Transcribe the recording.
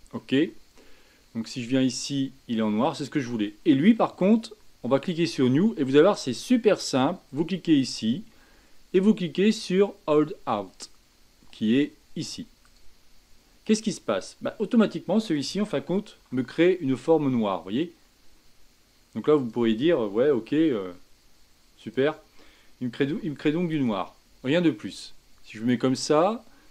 Ok. Donc si je viens ici, il est en noir, c'est ce que je voulais. Et lui, par contre, on va cliquer sur New et vous allez voir, c'est super simple. Vous cliquez ici et vous cliquez sur Hold Out, qui est ici. Qu'est-ce qui se passe? Automatiquement, celui-ci, en fin de compte, me crée une forme noire, vous voyez? Donc là, vous pourriez dire, ouais, ok, super. Il me crée donc du noir. Rien de plus. Si je mets comme ça,